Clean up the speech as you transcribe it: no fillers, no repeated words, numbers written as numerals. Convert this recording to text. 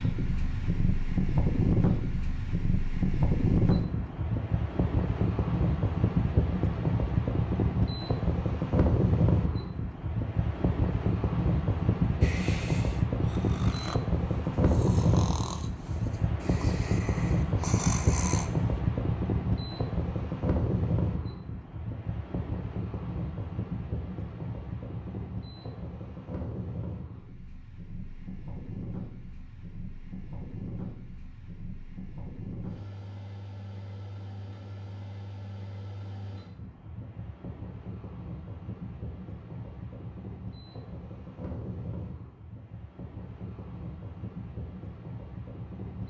(no speech)